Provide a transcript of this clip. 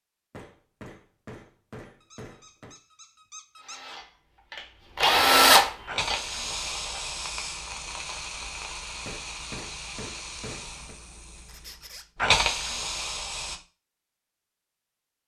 (no speech)